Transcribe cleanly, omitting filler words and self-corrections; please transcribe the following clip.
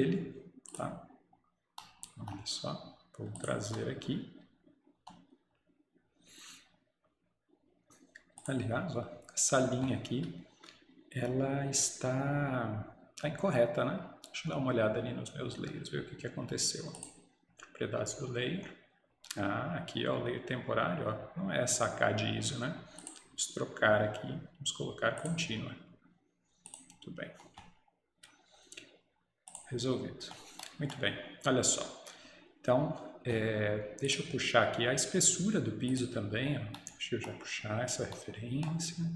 ele, tá? Olha só, vou trazer aqui. Aliás, ó, essa linha aqui, ela está incorreta, né? Deixa eu dar uma olhada ali nos meus layers, ver o que aconteceu. Propriedades do layer. Aqui ó, o layer temporário, ó, não é sacar de ISO, né? Vamos trocar aqui, vamos colocar contínua. Muito bem. Resolvido. Muito bem, olha só. Então, deixa eu puxar aqui a espessura do piso também, ó. Deixa eu já puxar essa referência.